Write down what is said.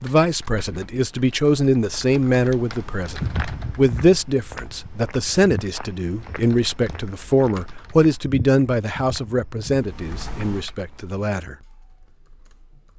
The Vice President is to be chosen in the same manner with the President, with this difference, that the Senate is to do, in respect to the former, what is to be done by the House of Representatives in respect to the latter.